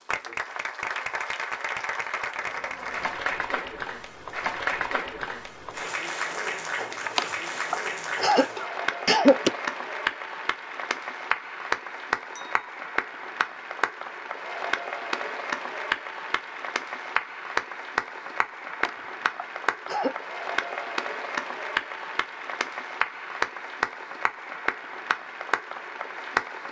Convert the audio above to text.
(no speech)